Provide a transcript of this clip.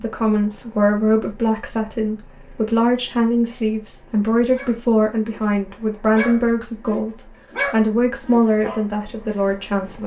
The Commons wore a robe of black satin, with large hanging sleeves, embroidered before and behind with Brandenburgs of gold, and a wig smaller than that of the Lord Chancellor.